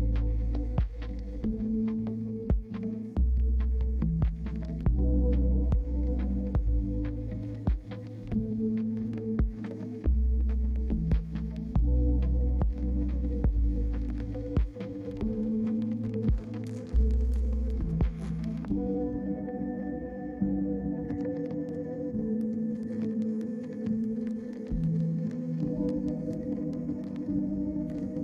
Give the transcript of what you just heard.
(no speech)